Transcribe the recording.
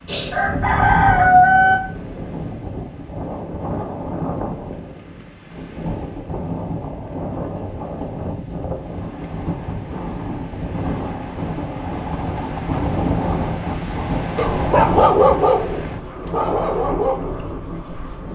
(no speech)